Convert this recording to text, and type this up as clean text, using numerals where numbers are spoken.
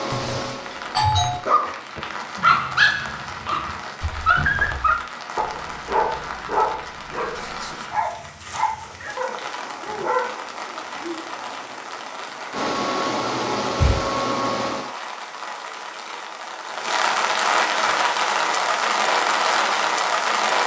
(no speech)